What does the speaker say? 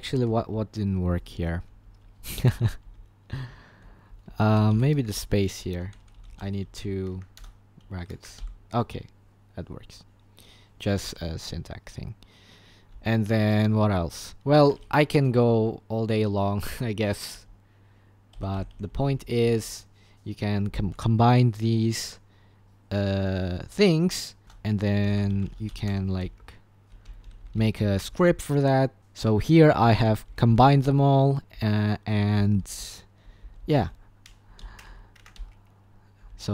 Actually, what didn't work here? Maybe the space here. I need 2 brackets. Okay, that works. Just a syntax thing. And then what else? Well, I can go all day long, I guess. But the point is, you can combine these things, and then you can like make a script for that. So here I have combined them all, and yeah.